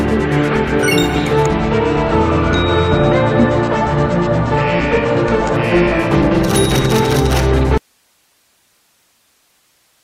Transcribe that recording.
(no speech)